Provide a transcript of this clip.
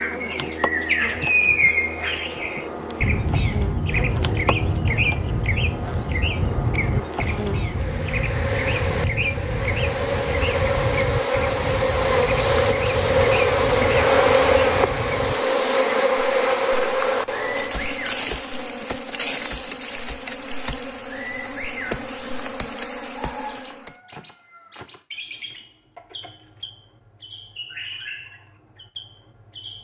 (no speech)